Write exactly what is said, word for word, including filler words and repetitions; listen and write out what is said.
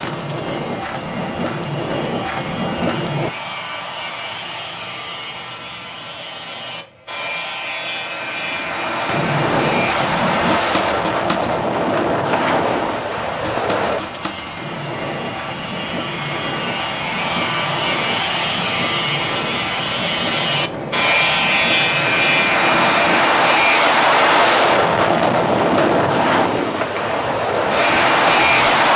(no speech)